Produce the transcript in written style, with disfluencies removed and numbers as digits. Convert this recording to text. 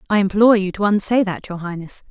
I implore you to unsay that, Your Highness.